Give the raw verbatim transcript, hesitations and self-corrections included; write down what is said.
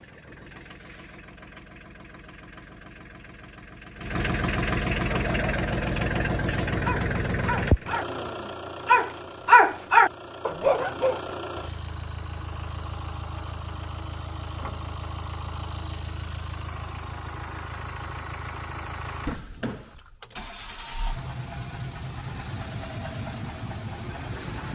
(no speech)